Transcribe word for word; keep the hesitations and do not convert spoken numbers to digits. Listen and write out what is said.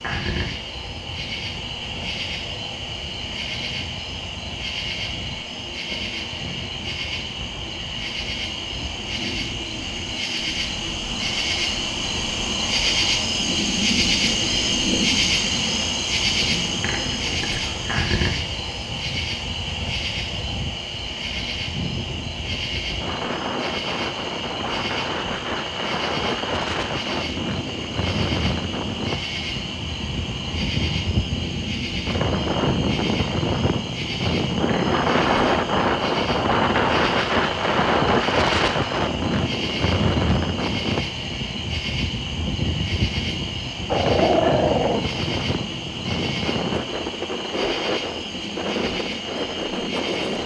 (no speech)